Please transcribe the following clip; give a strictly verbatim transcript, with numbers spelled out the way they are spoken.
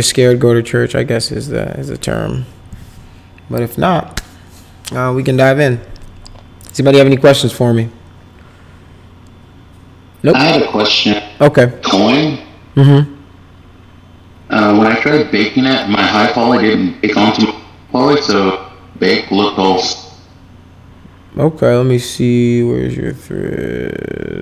scared, go to church, I guess is the is the term. But if not, uh, we can dive in. Does anybody have any questions for me? Nope. I had a question. Okay. Coin. Mm-hmm. Uh, when I tried baking it, my high poly didn't bake onto my poly, so bake looked all. Okay, let me see. Where's your thread?